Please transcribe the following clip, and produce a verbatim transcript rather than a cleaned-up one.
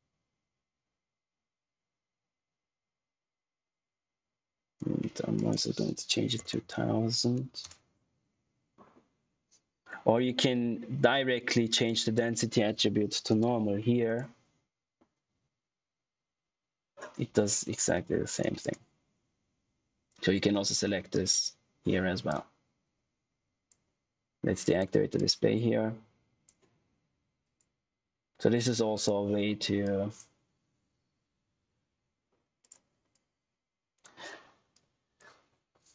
And I'm also going to change it to one thousand. Or you can directly change the density attribute to normal here. It does exactly the same thing. So you can also select this here as well. Let's deactivate the display here. So this is also a way to